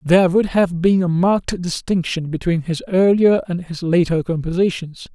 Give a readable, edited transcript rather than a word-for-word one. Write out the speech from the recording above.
There would have been a marked distinction between his earlier and his later compositions.